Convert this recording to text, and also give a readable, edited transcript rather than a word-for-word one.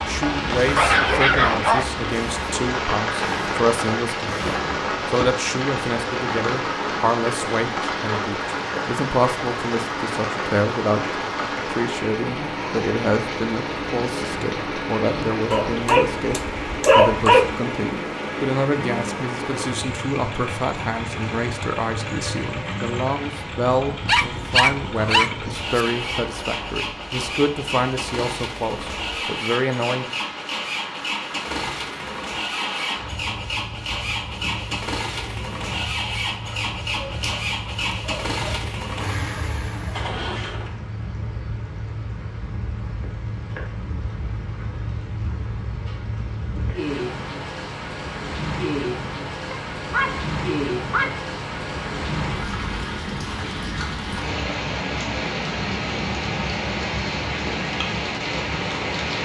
weighs 13 ounces against 2 pounds for a single stick. So that shoe and finesse put together are less weight and a boot. It's impossible to listen to such a tale without appreciating that it has been a false escape, or that there would have been no escape had the push continued. With another gasp, Mrs. Bensusan threw up her fat hands and raised her eyes to the ceiling. The long spell of fine weather is very satisfactory. It is good to find the seal so close, but very annoying.